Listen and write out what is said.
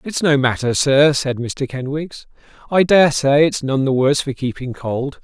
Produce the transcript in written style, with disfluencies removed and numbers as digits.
"It's no matter, sir," said Mr. Kenwigs. "I dare say it's none the worse for keeping cold.